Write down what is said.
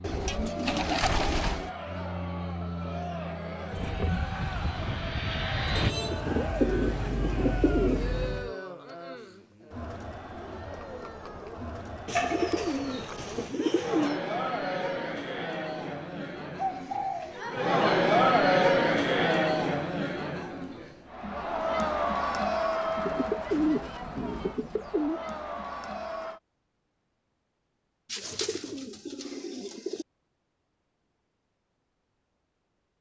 (no speech)